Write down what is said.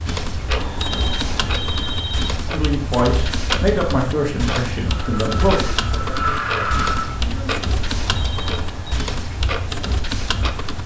I didn't quite make up my first impression in that book.